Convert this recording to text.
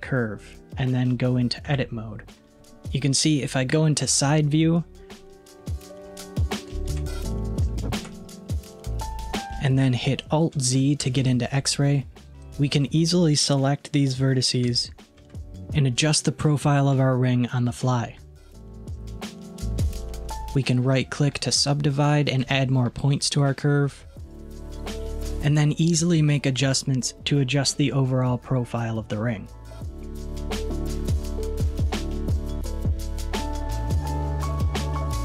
curve and then go into edit mode. You can see if I go into side view and then hit Alt-Z to get into X-ray, we can easily select these vertices and adjust the profile of our ring on the fly. We can right-click to subdivide and add more points to our curve, and then easily make adjustments to adjust the overall profile of the ring.